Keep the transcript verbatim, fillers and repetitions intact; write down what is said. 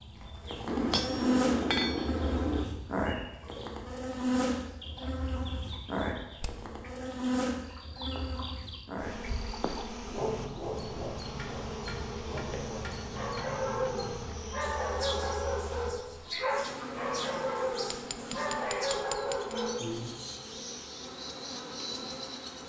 Alright. Alright. Alright.